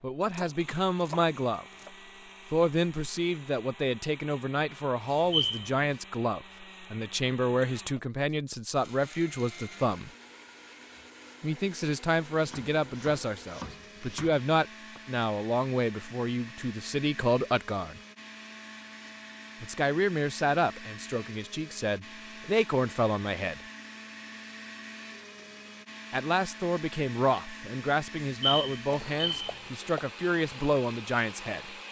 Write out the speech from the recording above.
But what has become of my glove? Thor then perceived that what they had taken overnight for a hall was the giant's glove, and the chamber where his two companions had sought refuge was the thumb. Methinks it is time for us to get up and dress ourselves, but you have not now a long way before you to the city called Utgard. But Skrymir sat up, and stroking his cheek said, "An acorn fell on my head." At last Thor became wroth, and grasping his mallet with both hands, he struck a furious blow on the giant's head.